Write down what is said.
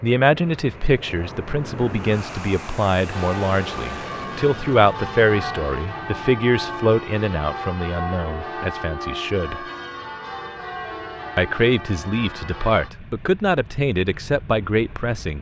the imaginative pictures, the principle begins to be applied more largely, till throughout the fairy story, the figures float in and out from the unknown, as fancies should. I craved his leave to depart, but could not obtain it except by great pressing.